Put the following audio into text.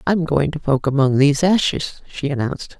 "I'm going to poke among these ashes," she announced.